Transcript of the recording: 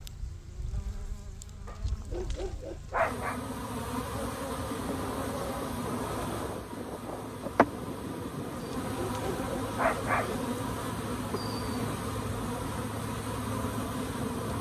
(no speech)